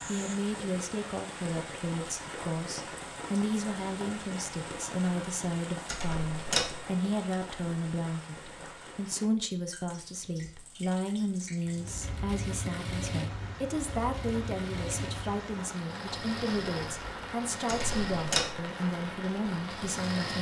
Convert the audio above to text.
We had made let's take off for upgrades, of course, and these were hanging from sticks on either side of the fire, and he had wrapped her in a blanket, and soon she was fast asleep, lying on his knees as he sat and slept. It is that very tenderness which frightens me, which intimidates, and strikes me down, and then for the moment he saw nothing.